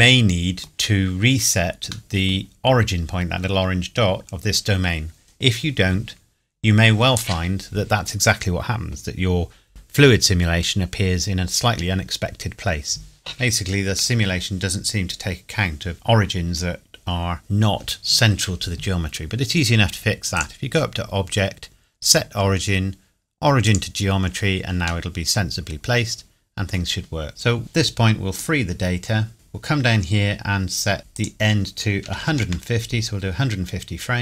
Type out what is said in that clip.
may need to reset the origin point, that little orange dot of this domain. If you don't, you may well find that that's exactly what happens, that your fluid simulation appears in a slightly unexpected place. Basically, the simulation doesn't seem to take account of origins that are not central to the geometry, but it's easy enough to fix that. If you go up to Object, Set Origin, Origin to Geometry, and now it'll be sensibly placed and things should work. So at this point we'll free the data. We'll come down here and set the end to 150, so we'll do 150 frames.